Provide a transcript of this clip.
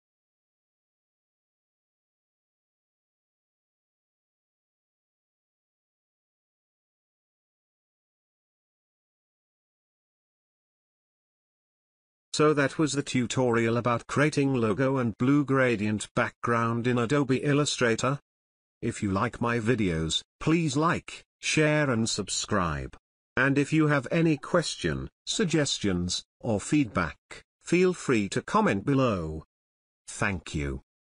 So that was the tutorial about creating logo and blue gradient background in Adobe Illustrator. If you like my videos, please like, share and subscribe. And if you have any question, suggestions, or feedback, feel free to comment below. Thank you.